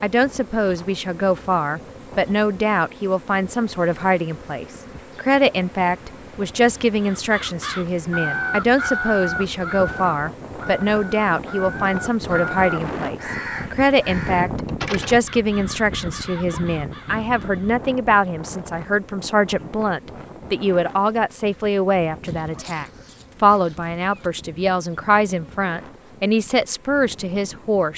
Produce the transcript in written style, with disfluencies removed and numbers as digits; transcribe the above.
I don't suppose we shall go far, but no doubt he will find some sort of hiding place. Kreta, in fact, was just giving instructions to his men. I don't suppose we shall go far, but no doubt he will find some sort of hiding place. Kreta, in fact, was just giving instructions to his men. I have heard nothing about him since I heard from Sergeant Blunt that you had all got safely away after that attack," followed by an outburst of yells and cries in front, and he set spurs to his horse